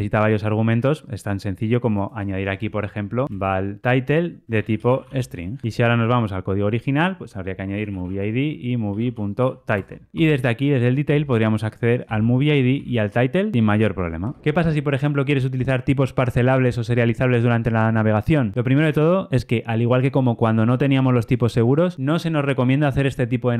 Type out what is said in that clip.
necesita varios argumentos, es tan sencillo como añadir aquí, por ejemplo, val title de tipo string. Y si ahora nos vamos al código original, pues habría que añadir movieID y movie.title. Y desde aquí, desde el detail, podríamos acceder al movieID y al title sin mayor problema. ¿Qué pasa si, por ejemplo, quieres utilizar tipos parcelables o serializables durante la navegación? Lo primero de todo es que, al igual que como cuando no teníamos los tipos seguros, no se nos recomienda hacer este tipo de